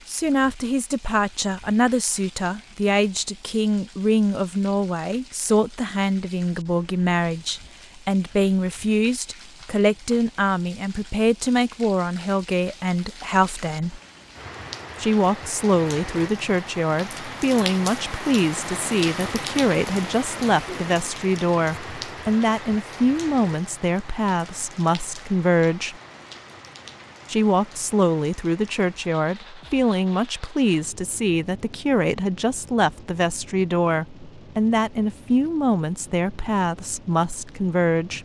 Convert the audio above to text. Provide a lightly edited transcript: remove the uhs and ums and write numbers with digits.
Soon after his departure, another suitor, the aged King Ring of Norway, sought the hand of Ingeborg in marriage, and being refused, collected an army and prepared to make war on Helge and Halfdan. She walked slowly through the churchyard, feeling much pleased to see that the curate had just left the vestry door, and that in a few moments their paths must converge. She walked slowly through the churchyard, feeling much pleased to see that the curate had just left the vestry door, and that in a few moments their paths must converge.